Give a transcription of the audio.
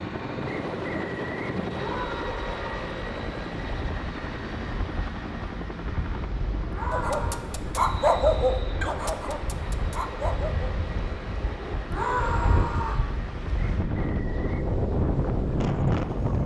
(no speech)